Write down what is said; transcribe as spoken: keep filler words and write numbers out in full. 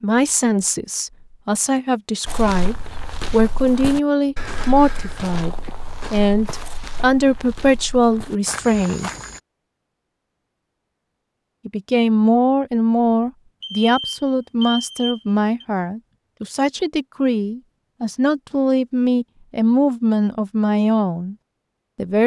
My senses, as I have described, were continually mortified and under perpetual restraint. He became more and more the absolute master of my heart, to such a degree as not to leave me a movement of my own. The very